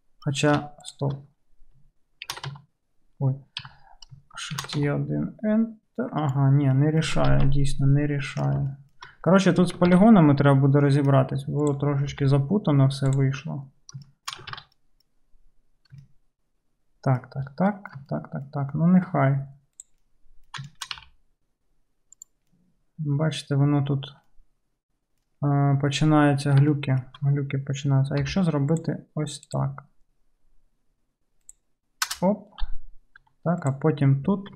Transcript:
Хоча, стоп. Ой. Shift-1, Enter. Ага, ні, не рішає, дійсно, не рішає. Коротше, тут з полігонами треба буде розібратись, бо трошечки запутано все вийшло. Так. Ну нехай. Бачите, воно тут починаються глюки. Глюки починаються. А якщо зробити ось так. Оп. Так, а потім тут